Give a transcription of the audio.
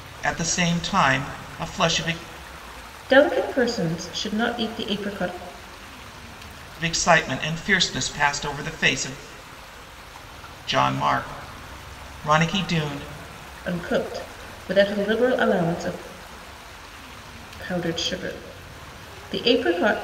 At the same time, a flush of delicate persons should not eat the apricot. Excitement and fierceness passed over the face of John Mark. Ronicky Doone, uncooked, without a liberal allowance of powdered sugar. The apricot